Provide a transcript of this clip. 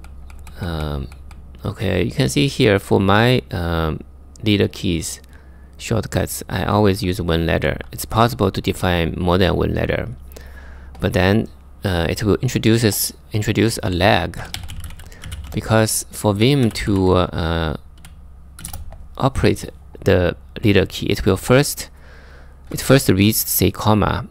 Okay, you can see here for my leader keys shortcuts, I always use one letter. It's possible to define more than one letter, but then it will introduce a lag, because for Vim to operate the leader key, it first reads, say, comma,